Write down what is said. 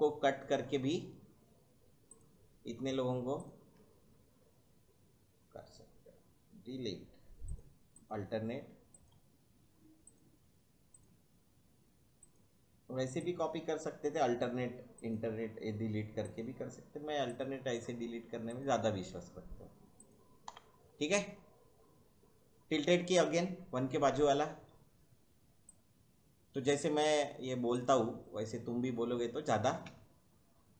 को कट करके भी इतने लोगों को कर सकते हैं। डिलीट, अल्टरनेट, वैसे भी कॉपी कर सकते थे, अल्टरनेट इंटरनेट डिलीट करके भी कर सकते। मैं अल्टरनेट ऐसे डिलीट करने में ज़्यादा विश्वास करता हूँ। ठीक है, टिल्टेड की अगेन 1 के बाजू वाला। तो जैसे मैं ये बोलता हूँ वैसे तुम भी बोलोगे तो ज़्यादा